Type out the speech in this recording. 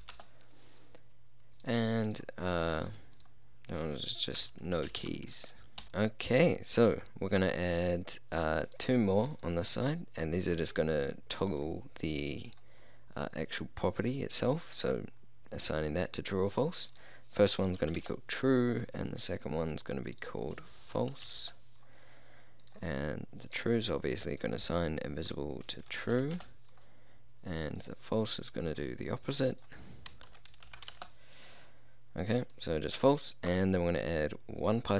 and there's just no keys. Okay, so we're going to add 2 more on this side, and these are just going to toggle the actual property itself, so assigning that to true or false. First one's going to be called true, and the second one's going to be called false. And the true is obviously going to assign invisible to true, and the false is going to do the opposite. Okay, so just false, and then we're going to add one Python